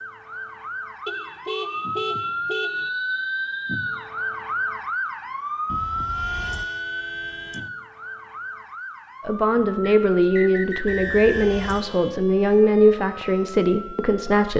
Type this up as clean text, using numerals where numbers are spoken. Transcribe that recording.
A bond of neighborly union between a great many households in the young manufacturing city who can snatch